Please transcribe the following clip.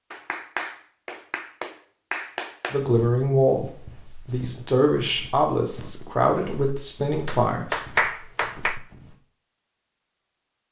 The glimmering wall. These dervish obelisks crowded with spinning fire.